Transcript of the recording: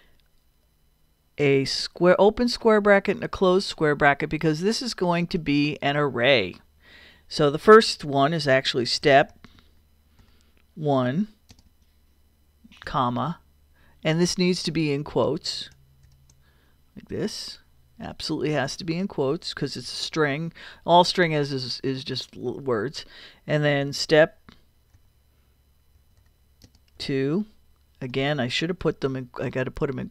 a open square bracket and a closed square bracket, because this is going to be an array. So the first one is actually step 1, comma, and this needs to be in quotes, like this. Absolutely has to be in quotes because it's a string. All string is just words. And then step 2, again, I should have put them in, I got to put them in